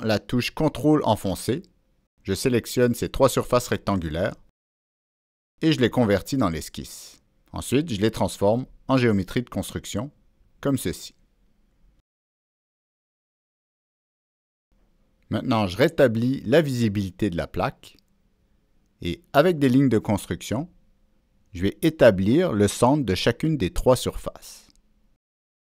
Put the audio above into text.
la touche CTRL enfoncé, je sélectionne ces 3 surfaces rectangulaires et je les convertis dans l'esquisse. Ensuite, je les transforme en géométrie de construction, comme ceci. Maintenant, je rétablis la visibilité de la plaque et avec des lignes de construction, je vais établir le centre de chacune des 3 surfaces.